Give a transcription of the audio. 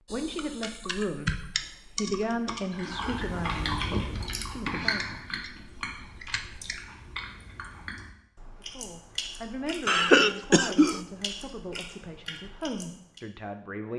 When she had left the room, he began in his scrutinizing fashion to look about him. And remembering the inquiries into her probable occupations at home, Tad bravely